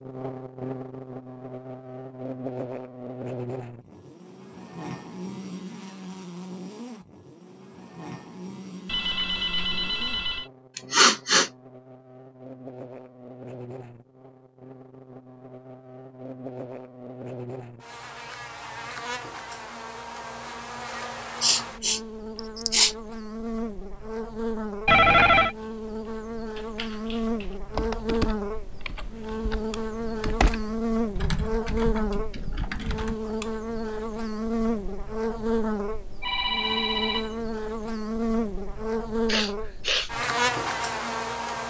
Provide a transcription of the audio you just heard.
(no speech)